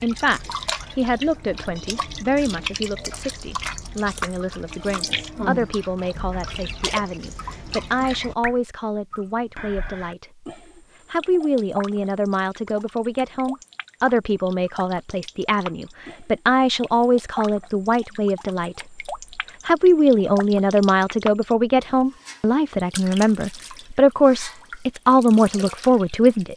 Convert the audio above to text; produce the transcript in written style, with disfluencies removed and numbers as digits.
In fact, he had looked at 20 very much as he looked at 60, lacking a little of the grayness. Other people may call that place the Avenue, but I shall always call it the White Way of Delight. Have we really only another mile to go before we get home? Other people may call that place the Avenue, but I shall always call it the White Way of Delight. Have we really only another mile to go before we get home? A life that I can remember. But of course, it's all the more to look forward to, isn't it?